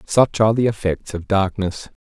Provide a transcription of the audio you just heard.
Such are the effects of darkness.